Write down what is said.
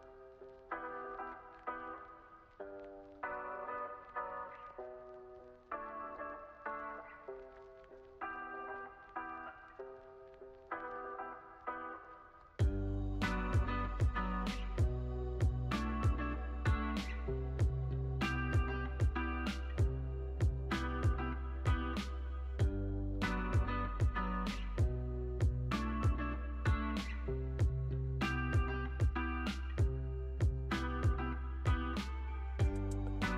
(no speech)